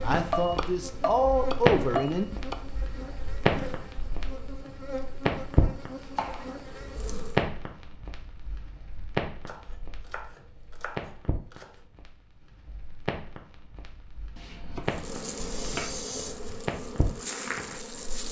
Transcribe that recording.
I thought this all over and